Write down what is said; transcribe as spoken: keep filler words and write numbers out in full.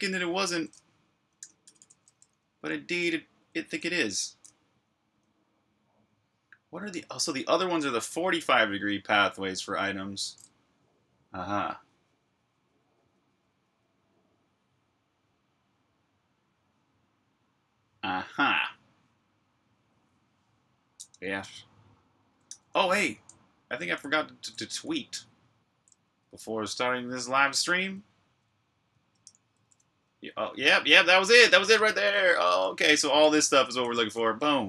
thinking that it wasn't, but indeed it, it think it is. What are the, oh, so the other ones are the forty-five degree pathways for items. Aha. Aha. Yes. Oh, hey. I think I forgot to, to tweet before starting this live stream. Oh, yep, yep, that was it. That was it right there. Oh, okay, so all this stuff is what we're looking for. Boom.